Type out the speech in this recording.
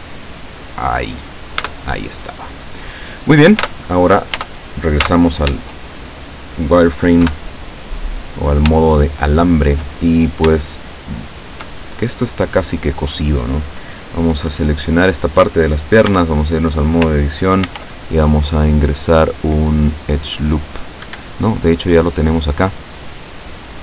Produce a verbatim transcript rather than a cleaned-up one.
Ahí, ahí estaba. Muy bien, ahora regresamos al wireframe o al modo de alambre y pues que esto está casi que cosido, ¿no? Vamos a seleccionar esta parte de las piernas, vamos a irnos al modo de edición y vamos a ingresar un edge loop, ¿no? De hecho ya lo tenemos acá.